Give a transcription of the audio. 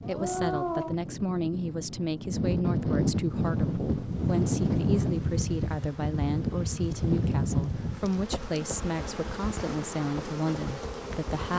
It was settled that the next morning he was to make his way northwards to Hartlepool, whence he could easily proceed either by land or sea to Newcastle, from which place smacks were constantly sailing to London. That the